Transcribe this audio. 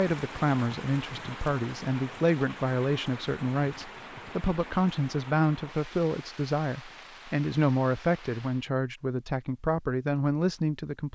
spite of the clamors of interested parties and the flagrant violation of certain rights, the public conscience is bound to fulfill its desire, and is no more affected when charged with attacking property than when listening to the